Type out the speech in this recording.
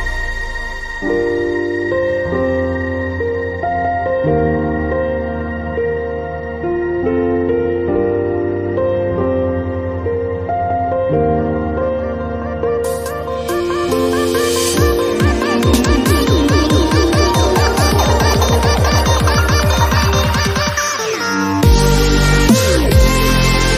(no speech)